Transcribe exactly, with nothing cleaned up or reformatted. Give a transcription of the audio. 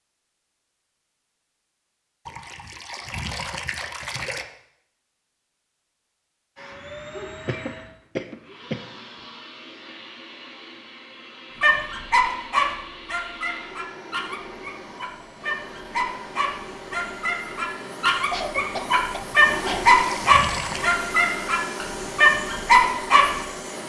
(no speech)